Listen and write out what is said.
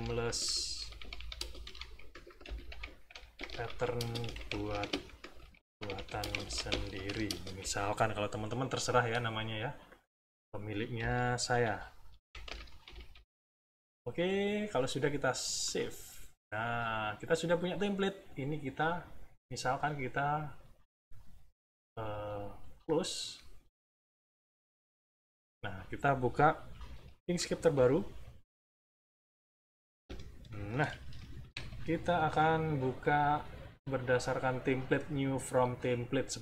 seamless pattern buatan sendiri. Misalkan kalau teman-teman terserah ya namanya ya, pemiliknya saya. Oke, kalau sudah kita save. Nah, kita sudah punya template. Ini kita misalkan kita close. Nah, kita buka Inkscape terbaru. Nah, kita akan buka berdasarkan template new from template.